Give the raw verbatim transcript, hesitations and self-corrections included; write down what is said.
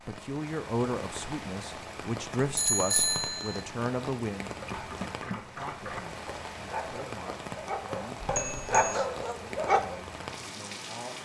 peculiar odor of sweetness, which drifts to us with a turn of the wind.